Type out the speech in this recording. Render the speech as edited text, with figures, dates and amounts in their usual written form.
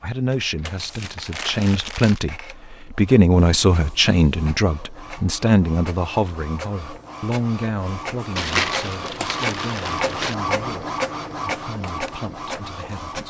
I had a notion her status had changed plenty, beginning when I saw her chained and drugged and standing under the hovering horror. Long gown clogging me so I slowed down to the walk and finally plumped into the heavens.